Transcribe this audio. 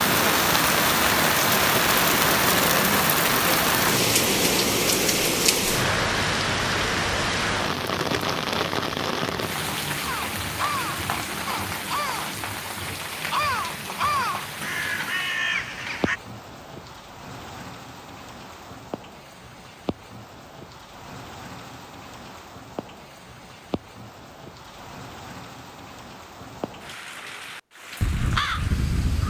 (no speech)